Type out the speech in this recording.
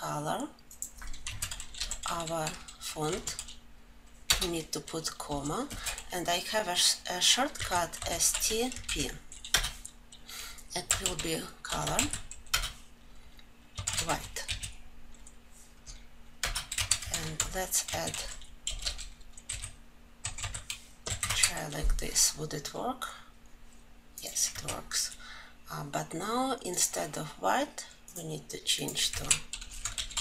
color. Our font, we need to put comma, and I have a shortcut STP. It will be color white. And let's add, try like this. Would it work? Yes, it works. But now instead of white, we need to change to